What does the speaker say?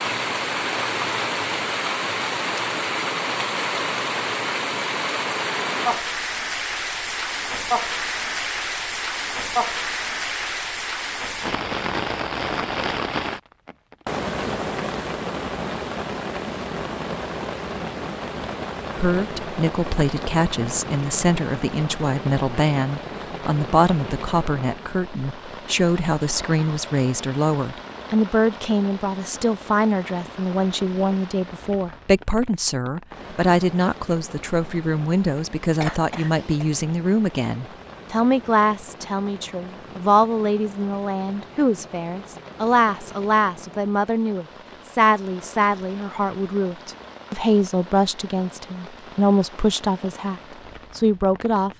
Curved, nickel-plated catches in the center of the inch-wide metal band on the bottom of the copper net curtain showed how the screen was raised or lowered. And the bird came and brought a still finer dress than the one she'd worn the day before. Beg pardon, sir, but I did not close the trophy room windows because I thought you might be using the room again. Tell me, glass, tell me true, of all the ladies in the land, who is fairest? Alas, alas, if thy mother knew it, sadly, sadly, her heart would rue it. Hazel brushed against him and almost pushed off his hat, so he broke it off